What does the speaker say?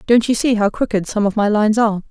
Don't you see how crooked some of my lines are?